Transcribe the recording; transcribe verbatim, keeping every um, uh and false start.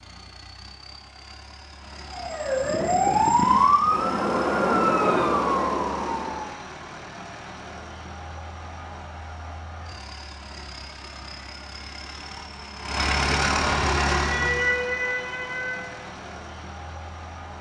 (no speech)